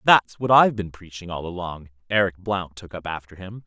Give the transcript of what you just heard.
That's what I've been preaching all along," Eric Blount took up after him.